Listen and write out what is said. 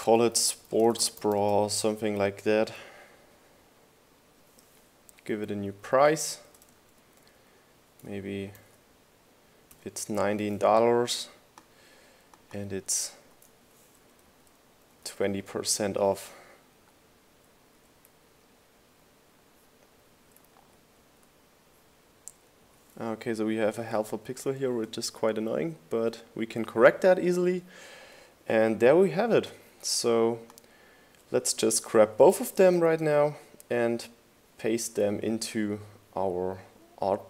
call it sports bra, something like that. Give it a new price. Maybe it's $19 and it's 20% off. Okay, so we have a half a pixel here, which is quite annoying, but we can correct that easily. And there we have it. So let's just grab both of them right now and paste them into our art